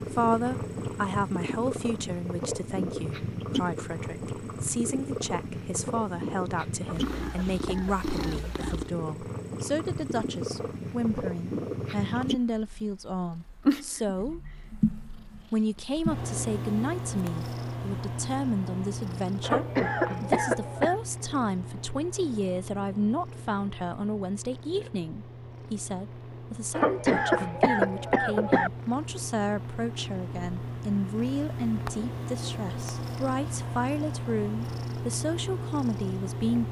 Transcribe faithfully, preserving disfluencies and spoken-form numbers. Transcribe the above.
"Father, I have my whole future in which to thank you," cried Frederick, seizing the cheque his father held out to him and making rapidly for the door. So did the Duchess, whimpering, her hand in Delafield's arm. "So, when you came up to say goodnight to me, you were determined on this adventure? This is the first time for twenty years that I have not found her on a Wednesday evening," he said, with a sudden touch of feeling which became him. Montresor approached her again, in real and deep distress. Bright, firelit room, the social comedy was being